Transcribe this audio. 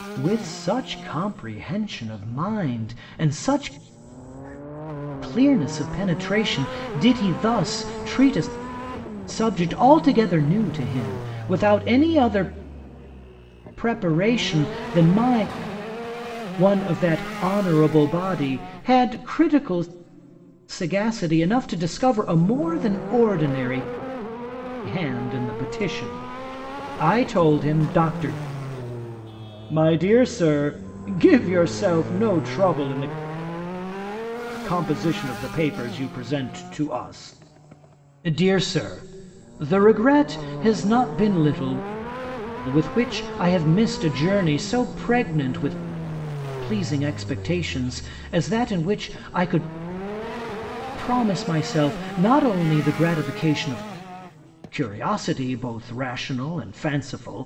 with such comprehension of mind, and such clearness of penetration, did he thus treat a subject altogether new to him, without any other preparation than one of that honorable body had critical sagacity enough to discover a more than ordinary hand in the petition. I told him, Doctor, my dear sir, give yourself no trouble in the composition of the papers you present to us. Dear sir, the regret has not been little with which I have missed a journey so pregnant with pleasing expectations as that in which I could promise myself not only the gratification of curiosity, both rational and fanciful,